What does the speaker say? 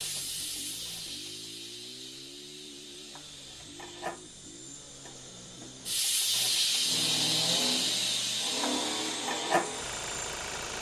(no speech)